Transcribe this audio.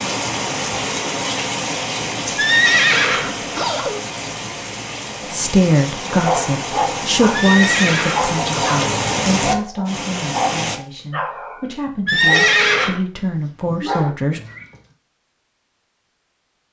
stared, gossiped, shook wise heads of acquaintances, and passed on to the next sensation, which happened to be the return of 4 soldiers